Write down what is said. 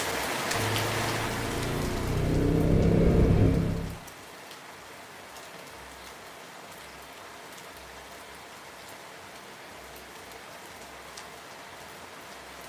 (no speech)